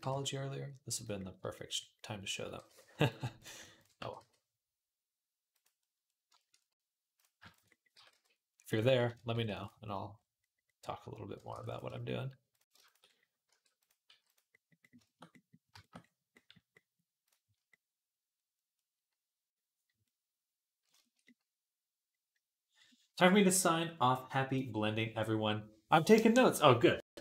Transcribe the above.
apology earlier. This would have been the perfect time to show them. Oh. If you're there, let me know, and I'll talk a little bit more about what I'm doing. Time for me to sign off. Happy blending, everyone. I'm taking notes. Oh, good.